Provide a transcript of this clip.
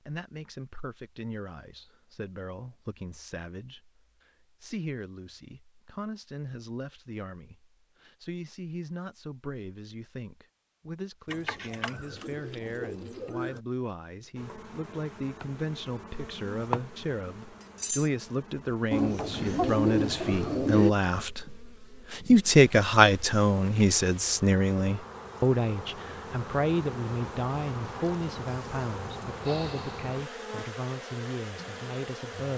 "And that makes him perfect in your eyes," said Beryl, looking savage. "See here, Lucy, Conniston has left the army, so you see he's not so brave as you think. With his clear skin, his fair hair, and wide blue eyes, he looked like the conventional picture of a cherub." Julius looked at the ring which she had thrown at his feet, and laughed. "You take a high tone," he said sneeringly. "Old age, and pray that we may die in the fullness of our powers before the decay of advancing years has made us a burden